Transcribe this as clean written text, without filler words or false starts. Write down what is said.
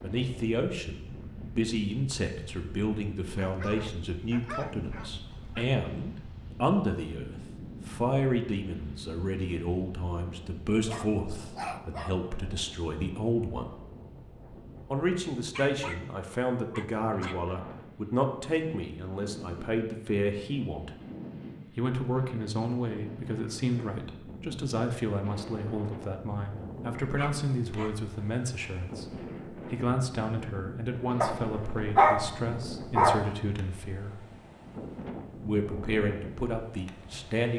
Beneath the ocean, busy insects are building the foundations of new continents. And under the earth, fiery demons are ready at all times to burst forth and help to destroy the old one. On reaching the station, I found that the Ghariwala would not take me unless I paid the fare he wanted. He went to work in his own way because it seemed right, just as I feel I must lay hold of that mine. After pronouncing these words with immense assurance, he glanced down at her and at once fell a prey to distress, incertitude, and fear. We're preparing to put up the standing